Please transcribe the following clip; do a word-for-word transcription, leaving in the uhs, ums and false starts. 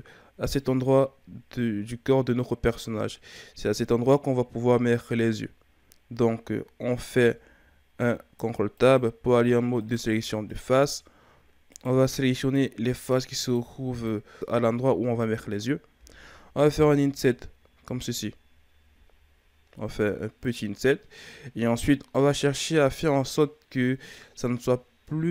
à cet endroit de, du corps de notre personnage. C'est à cet endroit qu'on va pouvoir mettre les yeux. Donc euh, on fait un contrôle tab pour aller en mode de sélection de face. On va sélectionner les faces qui se trouvent à l'endroit où on va mettre les yeux. On va faire un inset comme ceci. On fait un petit inset. Et ensuite, on va chercher à faire en sorte que ça ne soit plus